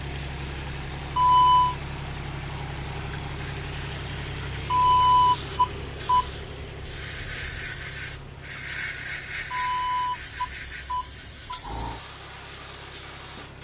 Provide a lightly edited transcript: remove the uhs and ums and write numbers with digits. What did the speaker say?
(no speech)